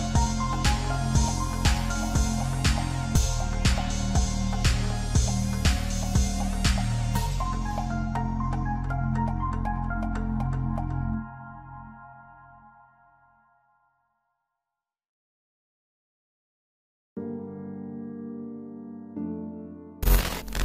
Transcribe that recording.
(no speech)